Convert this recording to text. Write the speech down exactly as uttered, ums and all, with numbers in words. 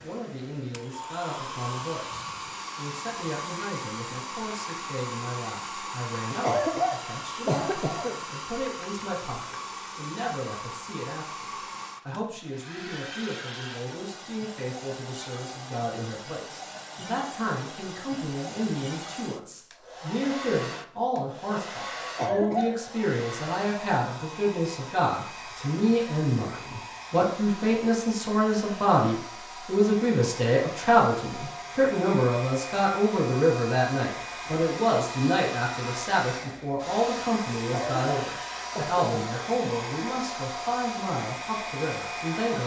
One of the Indians got up upon the horse, and set me up behind him with my poor sick babe in my lap. I ran up with it, and fetched it out, and put it into my pocket, and never let her see it after. I hope she is reaping a fee of her good labors, being faithful to the service of God in her place. At that time came a company of Indians to us, near thirty, all on horseback. Oh, the experience that I have had of the goodness of God to me and mine! What through faintness and soreness of body, it was a grievous day of travel to me. A certain number of us got over the river that night, but it was the night after the Sabbath before all the company was got over. At Albemarle Homeward we must go five mile up the river, and then go